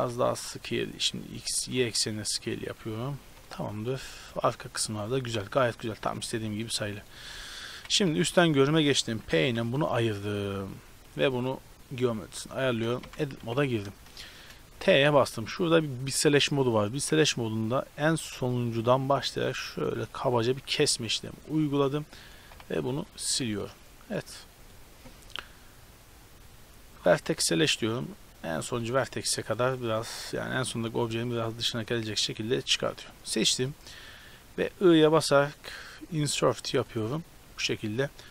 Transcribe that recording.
Az daha scale, şimdi y eksenine scale yapıyorum. Tamamdır. Arka kısımlarda güzel, gayet güzel. Tam istediğim gibi sayılı. Şimdi üstten görünüme geçtim. P ile bunu ayırdım. Ve bunu geometrisini ayarlıyorum. Edit moda girdim. T'ye bastım. Şurada bir slash modu var. Bir slash modunda en sonuncudan başlayarak şöyle kabaca bir kesme işlemi uyguladım. Ve bunu siliyorum. Evet. Vertex slash diyorum. En sonuncu vertex'e kadar biraz, yani en sondaki objenin biraz dışına gelecek şekilde çıkartıyorum. Seçtim. Ve I'ya basarak insert yapıyorum. Bu şekilde.